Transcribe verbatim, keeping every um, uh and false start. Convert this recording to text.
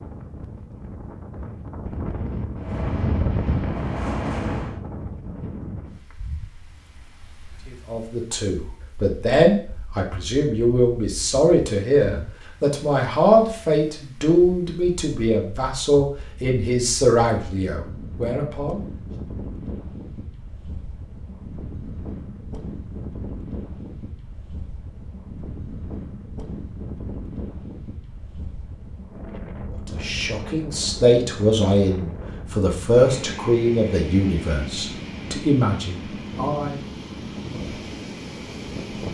Of the two. But then I presume you will be sorry to hear that my hard fate doomed me to be a vassal in his seraglio, whereupon what a shocking state was I in for the first queen of the universe to imagine I